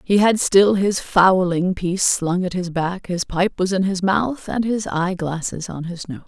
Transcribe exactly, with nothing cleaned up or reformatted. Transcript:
He had still his fowling piece slung at his back, his pipe was in his mouth, and his eyeglasses on his nose.